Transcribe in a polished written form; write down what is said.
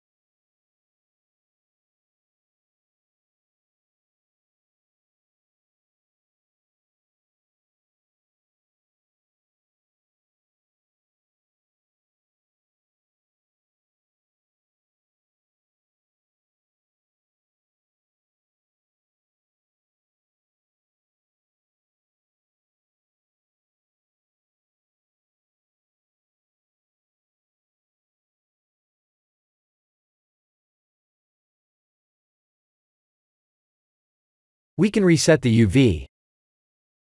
We can reset the UV.